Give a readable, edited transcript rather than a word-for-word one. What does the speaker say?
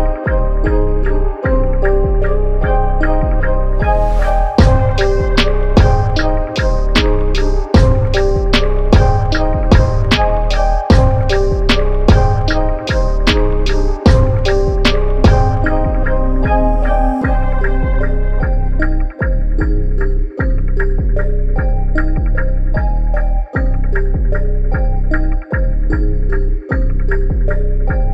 (no speech)